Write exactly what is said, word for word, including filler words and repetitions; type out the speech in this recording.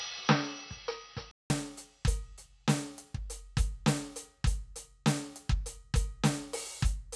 (no speech)